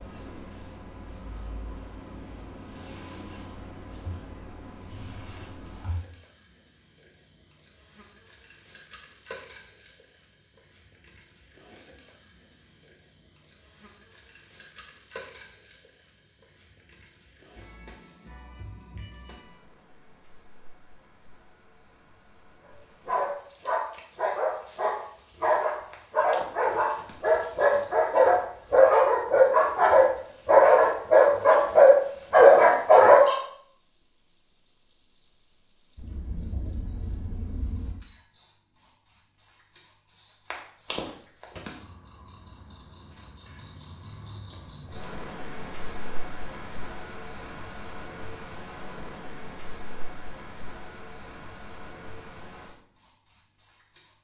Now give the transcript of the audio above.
(no speech)